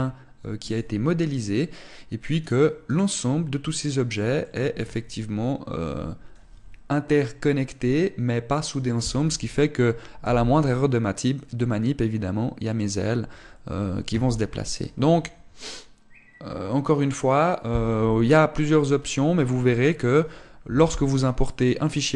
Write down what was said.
qui a été modélisé, et puis que l'ensemble de tous ces objets est effectivement interconnectés mais pas soudés ensemble, ce qui fait que à la moindre erreur de manip évidemment il y a mes ailes qui vont se déplacer. Donc encore une fois il y a plusieurs options, mais vous verrez que lorsque vous importez un fichier